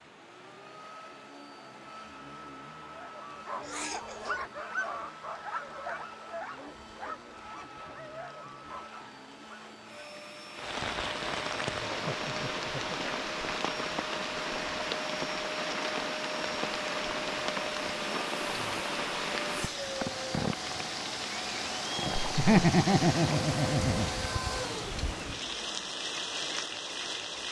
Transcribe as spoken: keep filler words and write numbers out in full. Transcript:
(no speech)